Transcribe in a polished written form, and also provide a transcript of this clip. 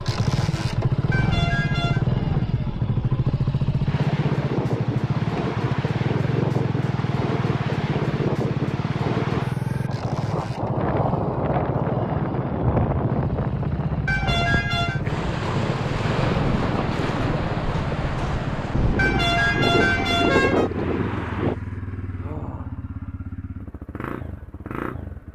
(no speech)